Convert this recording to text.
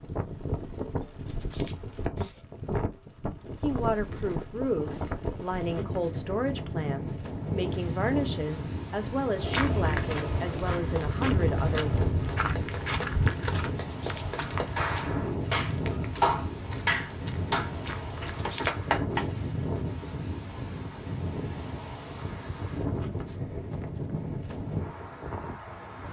Waterproof roofs, lining cold storage plants, making varnishes, as well as shoe blacking, as well as in 100 other ways.